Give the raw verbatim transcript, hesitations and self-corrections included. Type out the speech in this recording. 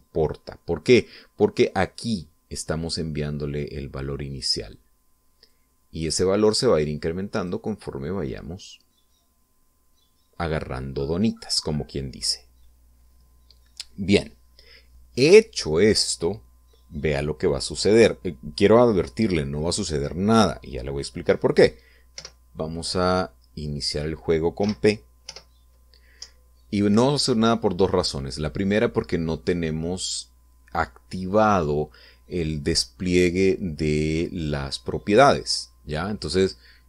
importa. ¿Por qué? Porque aquí estamos enviándole el valor inicial. Y ese valor se va a ir incrementando conforme vayamos agarrando donitas, como quien dice. Bien, hecho esto, vea lo que va a suceder. Quiero advertirle, no va a suceder nada, y ya le voy a explicar por qué. Vamos a iniciar el juego con P. Y no va a hacer nada por dos razones. La primera, porque no tenemos activado el despliegue de las propiedades, ¿ya? Entonces,